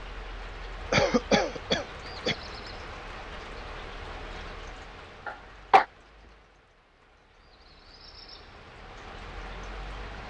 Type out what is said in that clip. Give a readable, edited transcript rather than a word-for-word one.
(no speech)